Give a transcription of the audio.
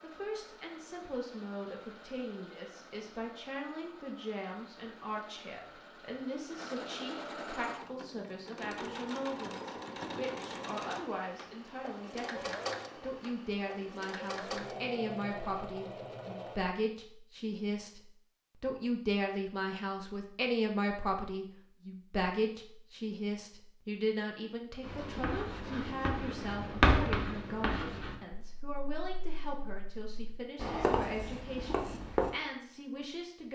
The first and simplest mode of obtaining this is by channeling the gems and Archehead, and this is the cheap, practical service of Aperture modules, which are otherwise entirely decorative. Don't you dare leave my house with any of my property. Baggage, she hissed. Don't you dare leave my house with any of my property, you baggage, she hissed. You did not even take the trouble to have yourself a party of her guardians, who are willing to help her until she finishes her education, and she wishes to